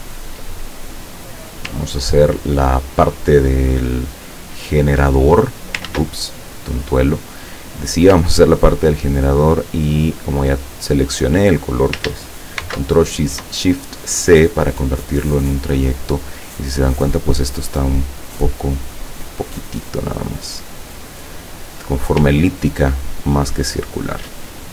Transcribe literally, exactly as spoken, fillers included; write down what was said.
Vamos a hacer la parte del generador. Ups, tontuelo. Decía, vamos a hacer la parte del generador, y como ya seleccioné el color, pues control shift C para convertirlo en un trayecto. Y si se dan cuenta, pues esto está un poco, poquitito nada más, con forma elíptica más que circular.